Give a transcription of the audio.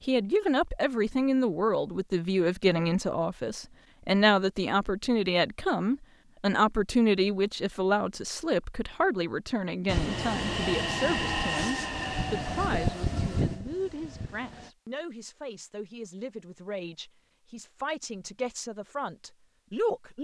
He had given up everything in the world with the view of getting into office, and now that the opportunity had come, an opportunity which, if allowed to slip, could hardly return again in time to be of service to him, the prize was to elude his grasp. Know his face, though he is livid with rage. He's fighting to get to the front. Look!